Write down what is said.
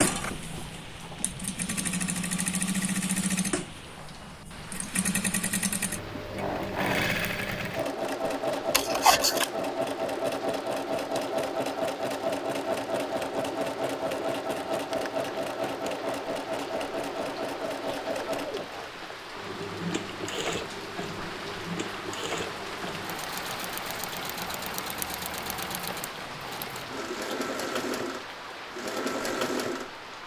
(no speech)